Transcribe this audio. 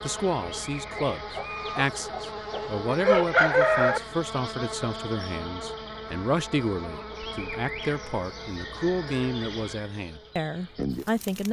The squaws seized clubs, axes, or whatever weapon of offense first offered itself to their hands, and rushed eagerly to act their part in the cruel game that was at hand. I think